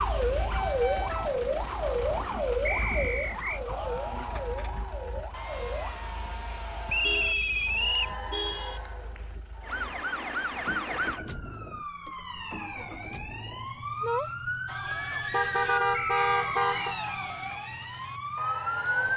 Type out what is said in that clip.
(no speech)